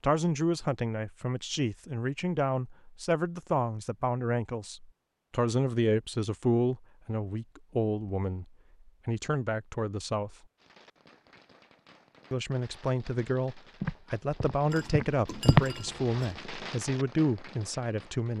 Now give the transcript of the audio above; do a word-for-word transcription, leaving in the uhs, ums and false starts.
Tarzan drew his hunting knife from its sheath and, reaching down, severed the thongs that bound her ankles. Tarzan of the Apes is a fool and a weak old woman, and he turned back toward the south. The Englishman explained to the girl, I'd let the bounder take it up and break his fool neck, as he would do inside of two minutes.